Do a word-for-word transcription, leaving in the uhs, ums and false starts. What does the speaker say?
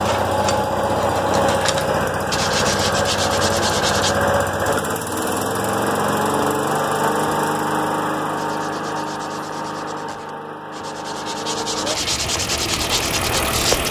(no speech)